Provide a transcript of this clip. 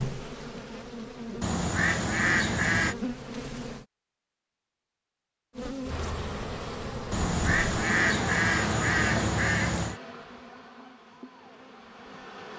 (no speech)